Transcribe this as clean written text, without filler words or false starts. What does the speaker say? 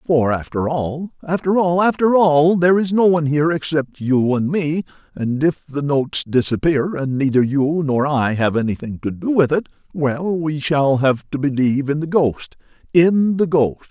For after all, there is no one here except you and me, and if the notes disappear, and neither you nor I have anything to do with it, well, we shall have to believe in the ghost. In the ghost.